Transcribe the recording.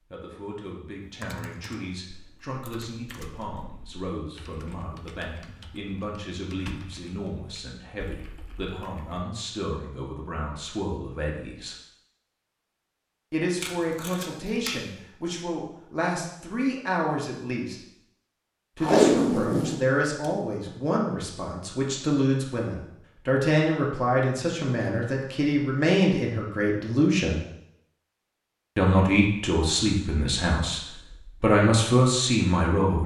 At the foot of big towering trees, trunkless Nipa palms rose from the mud of the bank in bunches of leaves enormous and heavy that hung unstirring over the brown swirl of eddies. It is for a consultation which will last 3 hours at least. To this reproach there is always one response which deludes women. D'Artagnan replied in such a manner that Kitty remained in her great delusion. I shall not eat or sleep in this house, but I must first see my road.